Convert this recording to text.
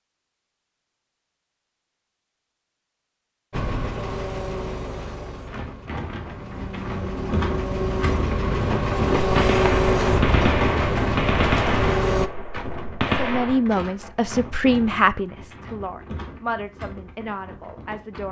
Many moments of supreme happiness to Lauren, muttered something inaudible as the door